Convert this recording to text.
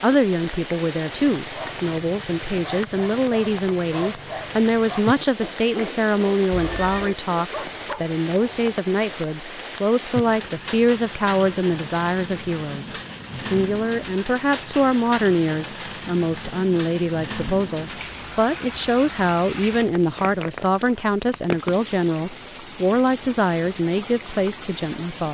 Other young people were there too, nobles and pages and little ladies in waiting, and there was much of the stately ceremonial and flowery talk that in those days of knighthood clothed alike the fears of cowards and the desires of heroes. A singular, and perhaps to our modern ears a most unladylike proposal, but it shows how, even in the heart of a sovereign countess and a girl general, warlike desires may give place to gentler thoughts.